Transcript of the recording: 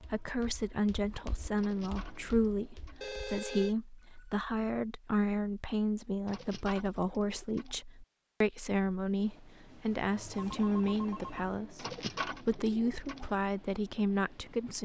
"A cursed ungentle son-in-law, truly," says he. "The hard iron pains me like the bite of a horse-leech." Great ceremony, and asked him to remain at the palace, but the youth replied that he came not to consume